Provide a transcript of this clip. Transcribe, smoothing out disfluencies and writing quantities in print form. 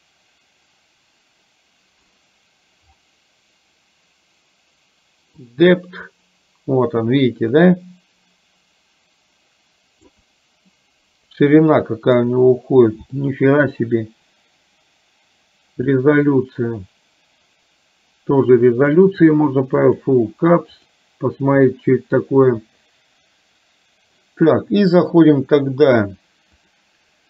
Depth. Вот он, видите, да? Ширина какая у него уходит. Нифига себе. Резолюция. Тоже резолюции можно по Full Caps посмотреть, что это такое. Так, и заходим тогда